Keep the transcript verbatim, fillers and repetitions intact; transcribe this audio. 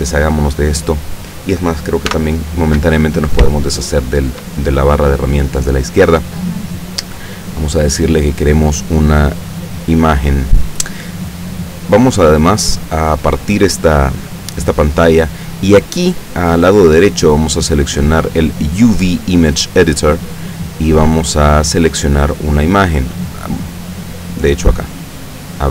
deshagámonos de esto. Y es más, creo que también momentáneamente nos podemos deshacer del, de la barra de herramientas de la izquierda. Vamos a decirle que queremos una imagen. Vamos además a partir esta, esta pantalla, y aquí al lado derecho vamos a seleccionar el U V Image Editor y vamos a seleccionar una imagen, de hecho acá.